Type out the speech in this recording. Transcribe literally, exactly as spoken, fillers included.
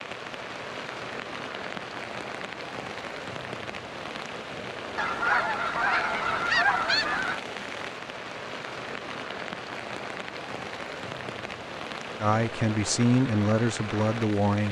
Eye can be seen in letters of blood the warning,